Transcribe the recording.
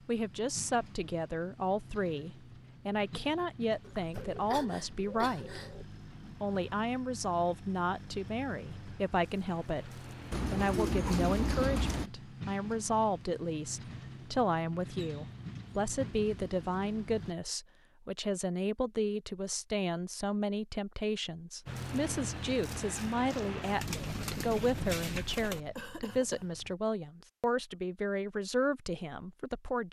We have just supped together, all three, and I cannot yet think that all must be right. Only I am resolved not to marry, if I can help it, and I will give no encouragement. I am resolved, at least, till I am with you. Blessed be the divine goodness which has enabled thee to withstand so many temptations. Mrs. Jukes is mightily at me to go with her in the chariot to visit Mr. Williams. Forced to be very reserved to him, for the poor